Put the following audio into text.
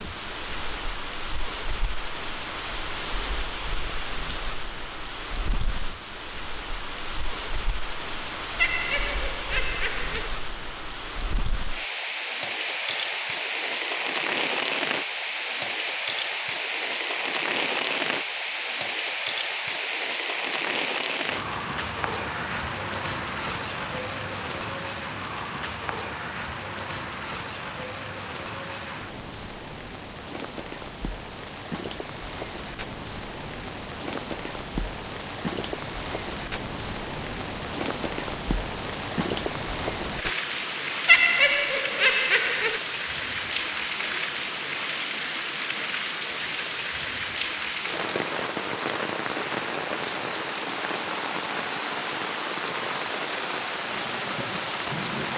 (no speech)